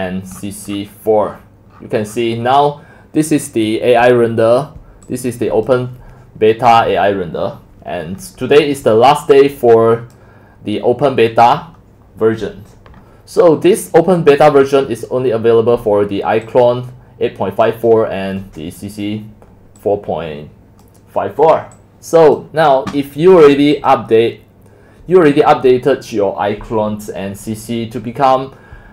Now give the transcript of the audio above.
and CC4. You can see now this is the AI render. This is the open beta AI render, and today is the last day for the open beta version. So this open beta version is only available for the iClone 8.54 and the CC 4.54. So now if you already updated your iClones and CC to become